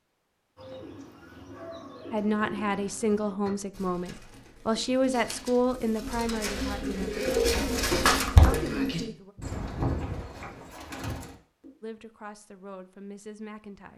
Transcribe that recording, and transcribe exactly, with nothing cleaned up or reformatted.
had not had a single homesick moment. While she was at school in the primary department, lived across the road from Missus McIntyre.